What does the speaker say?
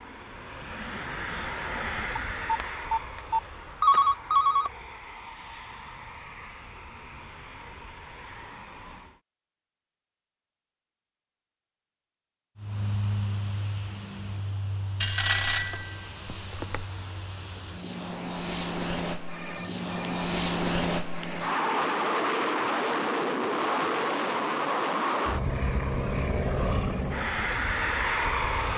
(no speech)